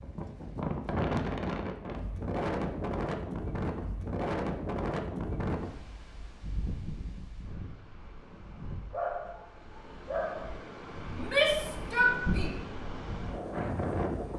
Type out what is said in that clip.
(no speech)